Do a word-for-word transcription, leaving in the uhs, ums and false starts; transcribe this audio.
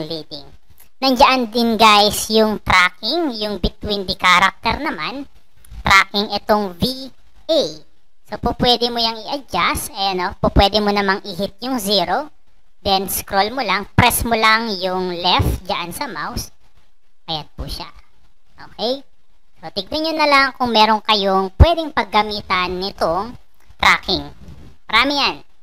rating. Nandiyan din guys yung tracking, yung between the character naman. Tracking itong V A. So, po pwede mo yung i-adjust. Ayan o, po pwede mo namang i-hit yung zero. Then, scroll mo lang. Press mo lang yung left dyan sa mouse. Ayan po siya. Okay? So, tignan nyo na lang kung meron kayong pwedeng paggamitan nitong tracking. Marami yan.